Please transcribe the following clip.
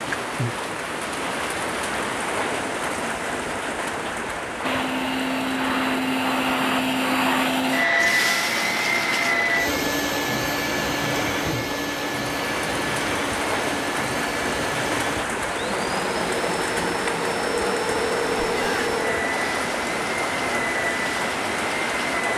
(no speech)